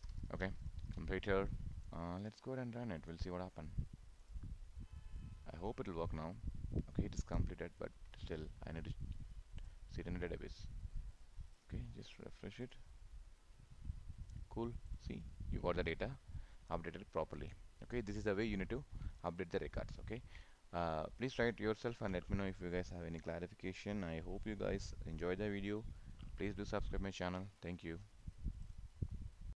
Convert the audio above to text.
Okay, computer. Let's go ahead and run it. We'll see what happens. I hope it'll work now. Okay, it is completed, but still I need to see it in the database. Okay, just refresh it. Cool. See, you got the data updated properly. Okay, this is the way you need to update the records. Okay, please try it yourself and let me know if you guys have any clarification. I hope you guys enjoyed the video. Please do subscribe my channel. Thank you.